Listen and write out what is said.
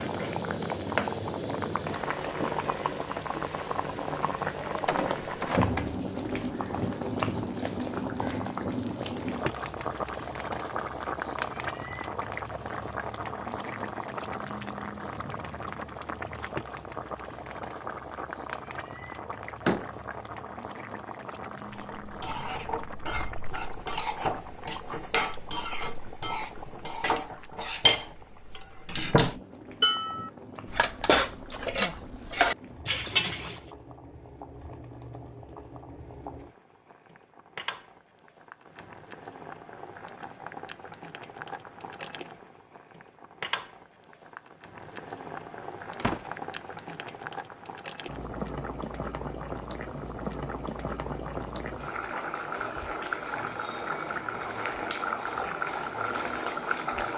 (no speech)